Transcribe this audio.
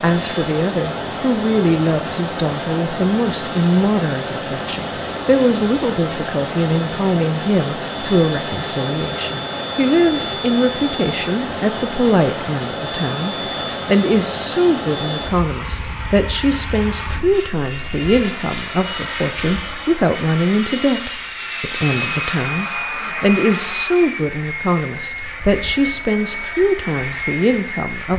As for the other, who really loved his daughter with the most immoderate affection, there was little difficulty in inclining him to a reconciliation. He lives in reputation at the polite end of the town, and is so good an economist that she spends 3 times the income of her fortune without running into debt. At end of the town, and is so good an economist that she spends 3 times the income of